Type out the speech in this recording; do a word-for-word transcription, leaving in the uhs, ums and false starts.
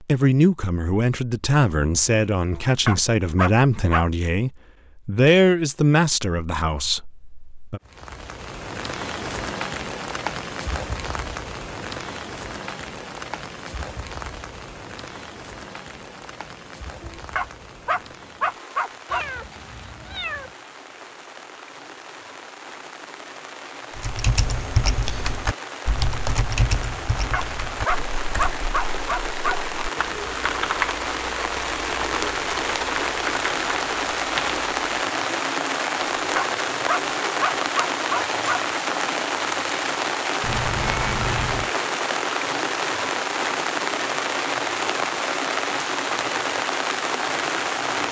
Every newcomer who entered the tavern said on catching sight of Madame Thénardier, "There is the master of the house."